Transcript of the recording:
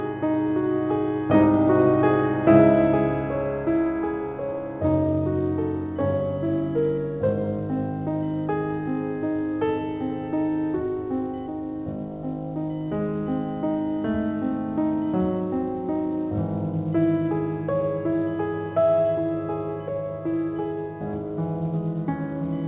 (no speech)